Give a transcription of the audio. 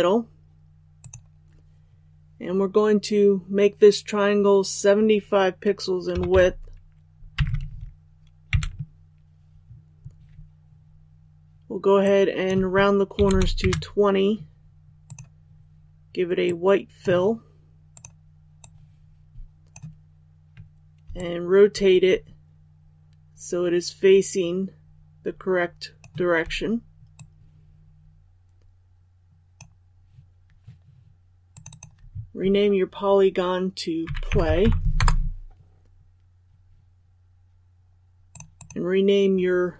And we're going to make this triangle 75 pixels in width. We'll go ahead and round the corners to 20. Give it a white fill. And rotate it so it is facing the correct direction. Rename your polygon to play. And rename your